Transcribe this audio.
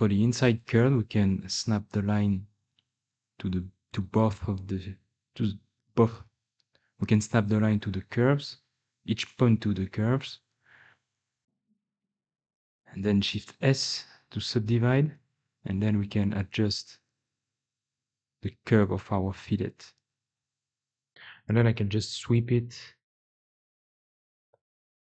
For the inside curl, we can snap the line to both of the we can snap the line to the curves, each point to the curves, and then Shift S to subdivide, and then we can adjust the curve of our fillet. And then I can just sweep it